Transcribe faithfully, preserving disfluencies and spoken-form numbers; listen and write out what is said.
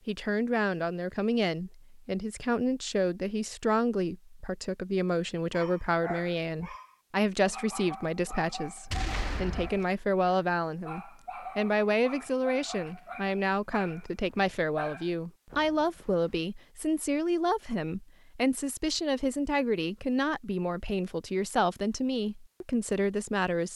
He turned round on their coming in, and his countenance showed that he strongly partook of the emotion which overpowered Marianne. I have just received my dispatches, and taken my farewell of Allenham, and by way of exhilaration, I am now come to take my farewell of you. I love Willoughby, sincerely love him, and suspicion of his integrity cannot be more painful to yourself than to me. Consider this matter as